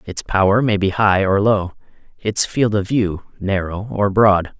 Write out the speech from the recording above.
Its power may be high or low, its field of view narrow or broad.